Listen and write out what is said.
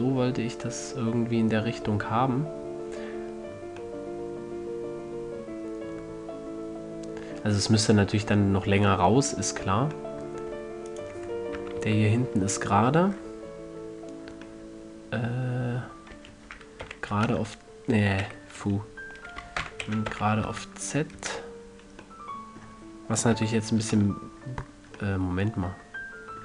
So wollte ich das irgendwie in der Richtung haben. Also es müsste natürlich dann noch länger raus, ist klar. Der hier hinten ist gerade. Gerade auf... Gerade auf Z. Was natürlich jetzt ein bisschen... Moment mal.